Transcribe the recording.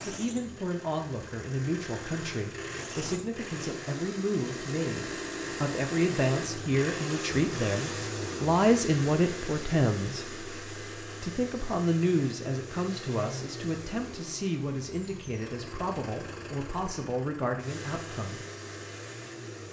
So even for an onlooker in a neutral country, the significance of every move made, of every advance here and retreat there, lies in what it portends. To think upon the news as it comes to us is to attempt to see what is indicated as probable or possible regarding an outcome.